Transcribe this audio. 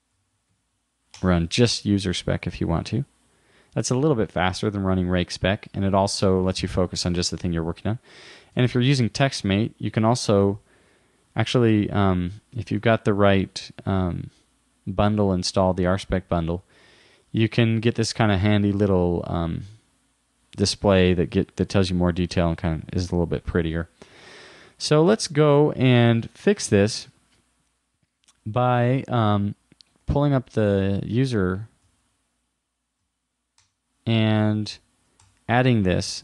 Run just user spec if you want to. That's a little bit faster than running rake spec, and it also lets you focus on just the thing you're working on. And if you're using TextMate, you can also actually, if you've got the right bundle installed, the RSpec bundle, you can get this kind of handy little display that tells you more detail and kind of is a little bit prettier. So let's go and fix this by pulling up the user and adding this